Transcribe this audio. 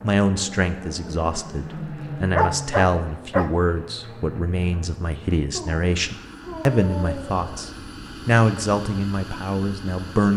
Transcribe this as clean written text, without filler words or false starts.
My own strength is exhausted, and I must tell in a few words what remains of my hideous narration. Heaven in my thoughts, now exulting in my powers, now burning